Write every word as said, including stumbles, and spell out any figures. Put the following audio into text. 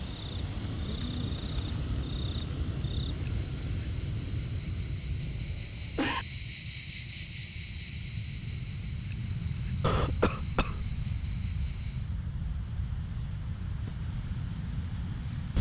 (no speech)